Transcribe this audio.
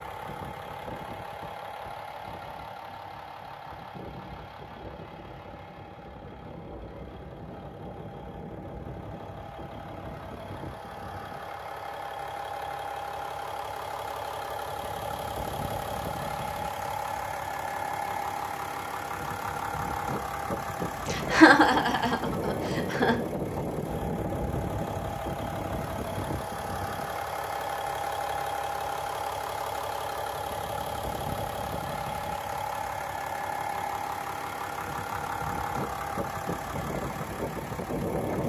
(no speech)